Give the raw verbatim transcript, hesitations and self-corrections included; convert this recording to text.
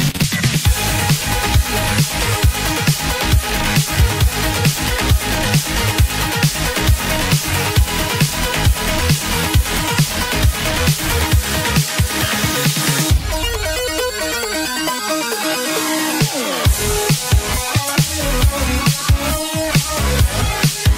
(no speech)